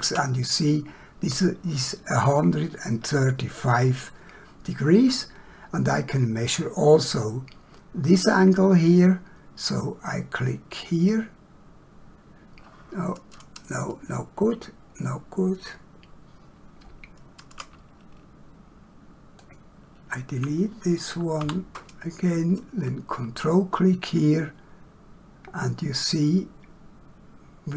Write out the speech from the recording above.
and you see this is 135 degrees, and I can measure also this angle here. So I click here. Oh, no, no good, no good. I delete this one again, then control click here, and you see